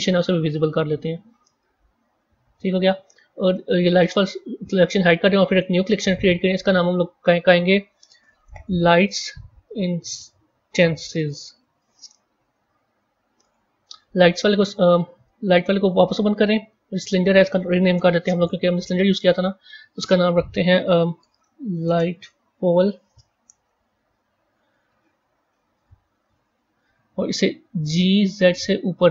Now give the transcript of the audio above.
है उसे भी विजिबल कर लेते हैं। ठीक हो गया। और ये लाइट्स फॉर सिलेक्शन हाइड कर रहे हैं और फिर एक न्यू कलेक्शन क्रिएट करें। इसका नाम हम लोग कहेंगे लाइट्स इंस्टेंसेस। लाइट वाले को वापस ओपन करें। सिलेंडर है, इसका रीनेम कर देते हैं हम लोग, क्योंकि हमने सिलेंडर यूज किया था ना, उसका नाम रखते हैं लाइट पोल और इसे GZ से ऊपर